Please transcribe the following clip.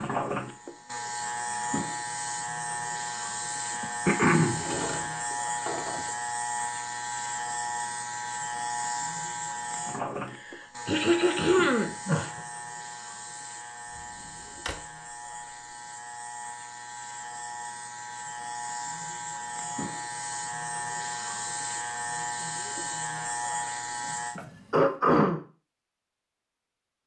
(no speech)